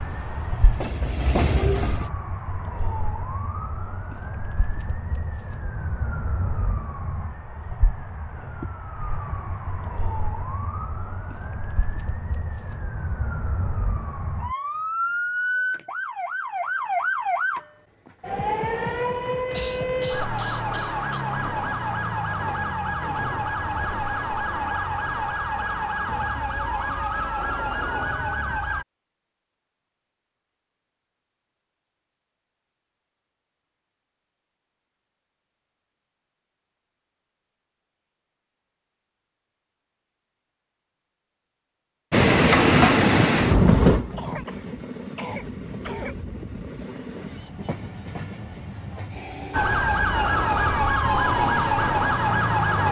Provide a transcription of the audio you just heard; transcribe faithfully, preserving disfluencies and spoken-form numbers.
(no speech)